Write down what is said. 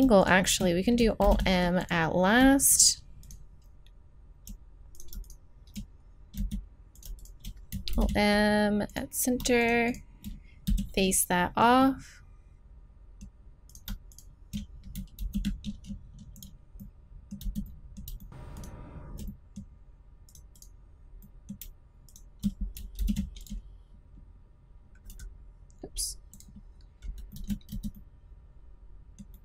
Actually, we can do Alt-M at last. Alt-M at center. Face that off. Oops.